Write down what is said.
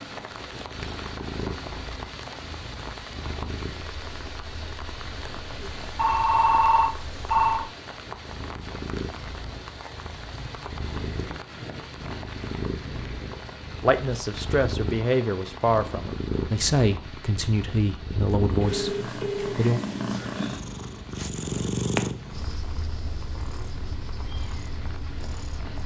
Lightness of stress or behavior was far from him. "They say," continued he in a lowered voice,